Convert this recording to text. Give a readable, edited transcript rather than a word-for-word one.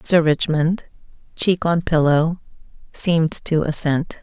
Sir Richmond, cheek on pillow, seemed to assent.